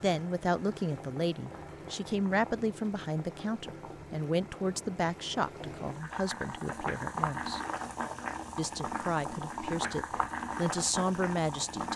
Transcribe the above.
Then, without looking at the lady, she came rapidly from behind the counter and went towards the back shop to call her husband, who appeared at once. A distant cry could have pierced it, lent a somber majesty